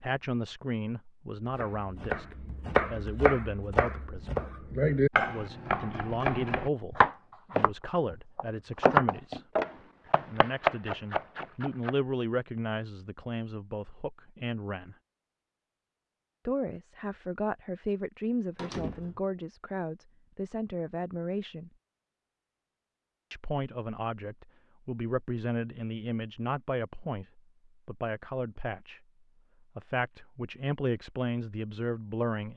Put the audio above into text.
patch on the screen was not a round disc, as it would have been without the prism. It was an elongated oval, and was colored at its extremities. In the next edition, Newton liberally recognizes the claims of both Hooke and Wren. Doris half forgot her favorite dreams of herself in gorgeous crowds, the center of admiration. Each point of an object will be represented in the image not by a point, but by a colored patch, a fact which amply explains the observed blurring